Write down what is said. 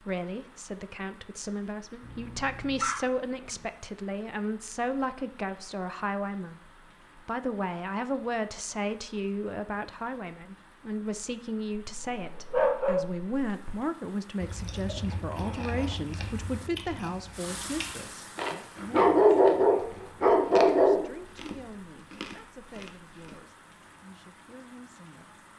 "Really?" said the Count with some embarrassment. "You attack me so unexpectedly, and so like a ghost or a highwayman. By the way, I have a word to say to you about highwaymen, and was seeking you to say it." As we went, Margaret was to make suggestions for alterations which would fit the house for its mistress. "Drink tea only. That's a favourite of yours. You should hear him sing it."